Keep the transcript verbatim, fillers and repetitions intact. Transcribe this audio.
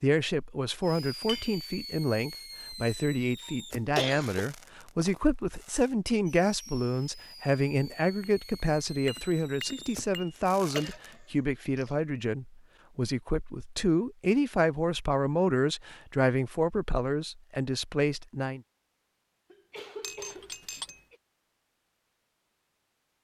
The airship was four hundred fourteen feet in length by thirty-eight feet in diameter, was equipped with seventeen gas balloons having an aggregate capacity of three hundred sixty-seven thousand cubic feet of hydrogen, was equipped with two eighty-five horsepower motors driving four propellers, and displaced nine